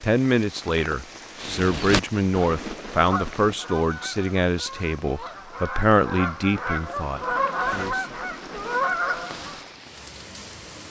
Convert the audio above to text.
10 minutes later, Sir Bridgman North found the First Lord sitting at his table, apparently deep in thought.